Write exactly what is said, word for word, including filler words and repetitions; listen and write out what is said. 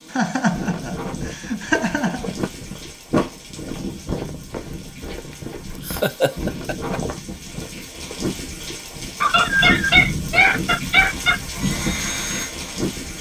(no speech)